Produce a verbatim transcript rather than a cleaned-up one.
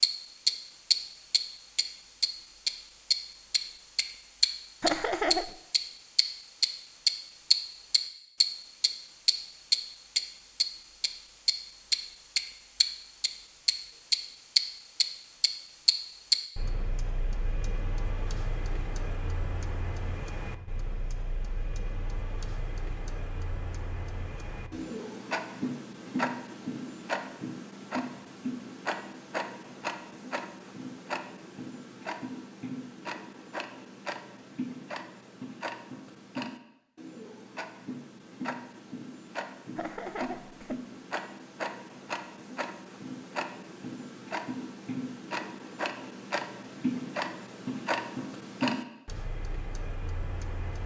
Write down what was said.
(no speech)